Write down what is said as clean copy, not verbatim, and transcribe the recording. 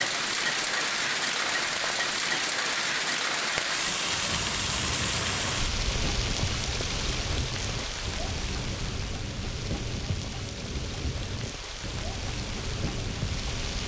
(no speech)